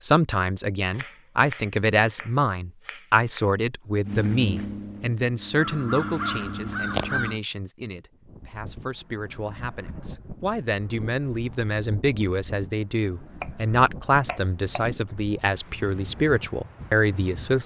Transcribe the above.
Sometimes, again, I think of it as mine. I sort it with the me, and then certain local changes and determinations in it pass for spiritual happenings. Why then do men leave them as ambiguous as they do, and not class them decisively as purely spiritual? The